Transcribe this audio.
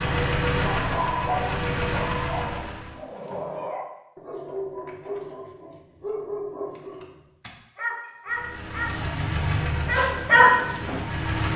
(no speech)